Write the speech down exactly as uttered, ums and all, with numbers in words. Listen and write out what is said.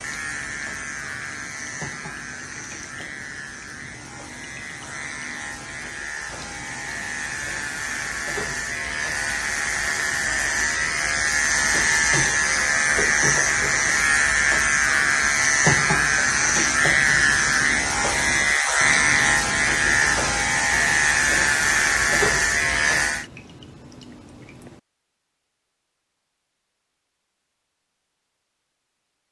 (no speech)